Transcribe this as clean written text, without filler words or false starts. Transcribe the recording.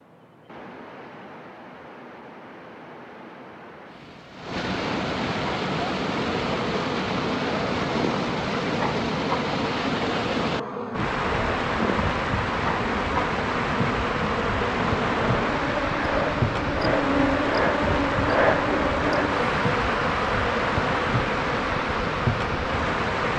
(no speech)